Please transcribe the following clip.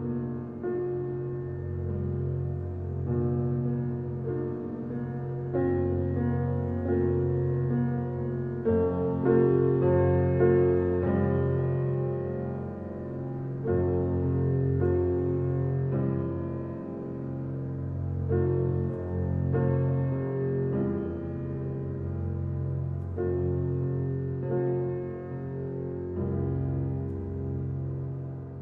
(no speech)